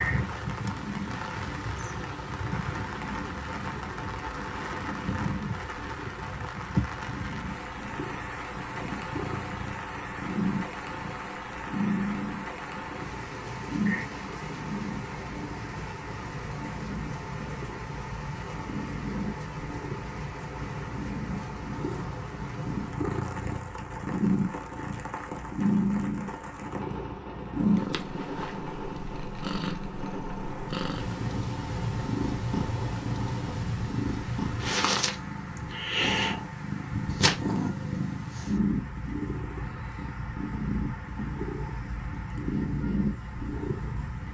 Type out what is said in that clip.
(no speech)